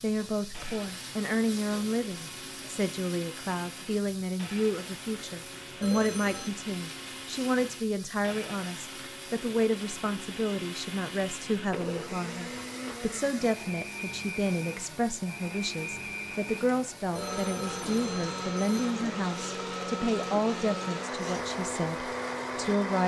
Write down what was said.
"They are both poor and earning their own living," said Julia Cloud, feeling that in view of the future and what it might contain, she wanted to be entirely honest, that the weight of responsibility should not rest too heavily upon her. But so definite had she been in expressing her wishes that the girls felt that it was due her for lending her house to pay all deference to what she said, to arrive